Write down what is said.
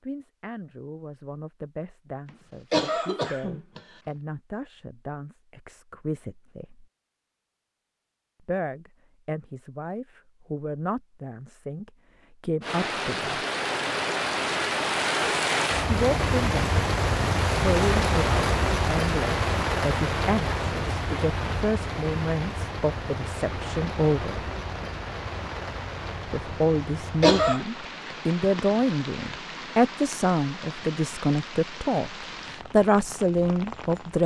Prince Andrew was one of the best dancers of his day, and Natasha danced exquisitely. Berg and his wife, who were not dancing, came up to them. He walked in them, showing his anger that is anxious to get the first moments of the reception over. With all this movement in their drawing room, at the sound of the disconnected talk, the rustling of